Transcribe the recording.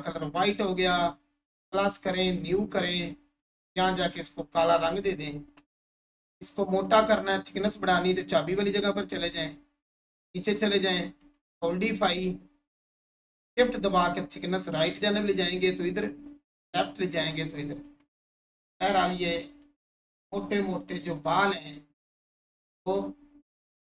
Colour white हो गया, plus करें, न्यू करें, यहाँ जाके इसको काला रंग दे दें। इसको मोटा करना है, थिकनेस बढ़ानी, तो चाबी वाली जगह पर चले जाएं, नीचे चले जाएं, सोल्डिफाई, शिफ्ट दबा के थिकनेस राइट जानब ले जाएंगे तो इधर, लेफ्ट ले जाएंगे तो इधर। बहरहाल ये मोटे मोटे जो बाल हैं वो